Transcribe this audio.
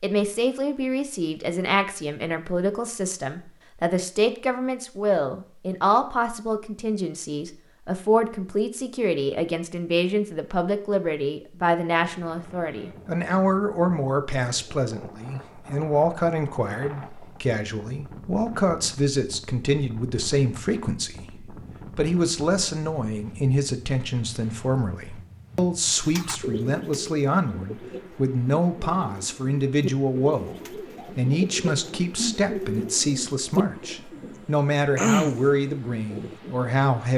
It may safely be received as an axiom in our political system that the state governments will, in all possible contingencies, afford complete security against invasions of the public liberty by the national authority. An hour or more passed pleasantly, and Walcott inquired, casually. Walcott's visits continued with the same frequency, but he was less annoying in his attentions than formerly. He sweeps relentlessly onward, with no pause for individual woe, and each must keep step in its ceaseless march, no matter how weary the brain or how heavy